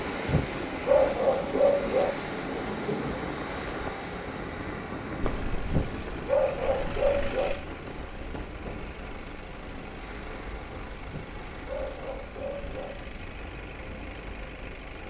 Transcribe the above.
(no speech)